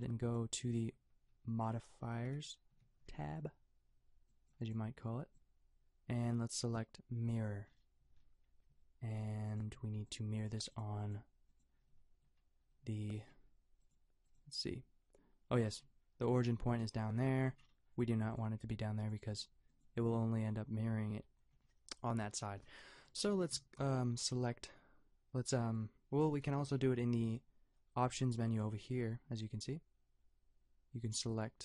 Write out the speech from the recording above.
and go to the modifiers tab, as you might call it, and let's select mirror, and we need to mirror this on the, let's see, oh yes, the origin point is down there. We do not want it to be down there because it will only end up mirroring it on that side. So let's select, well, we can also do it in the options menu over here. As you can see, you can select